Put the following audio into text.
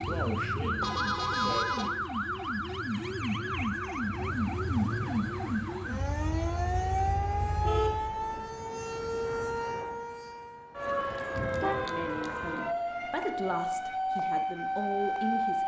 Oh shit. Many thought, but at last he had them all in his